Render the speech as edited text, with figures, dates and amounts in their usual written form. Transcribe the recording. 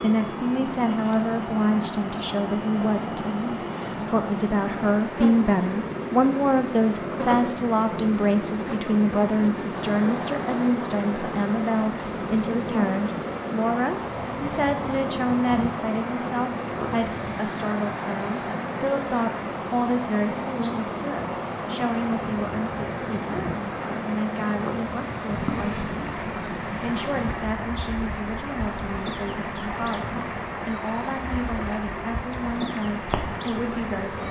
The next thing they said, however, obliged him to show that he wasn't human, for it was about her being better. One more of those fast locked embraces between the brother and sister, and Mr. Edmondstone put Amabel into the carriage. "Laura," he said, in a tone that, in spite of himself, had a startled sound. Philip thought all this very foolish and absurd, showing that they were unfit to take care of themselves, and that Guy was neglectful of his wife's feelings. In short, establishing his original opinion that they would follow him in all that neighbourhood, and every one says it would be very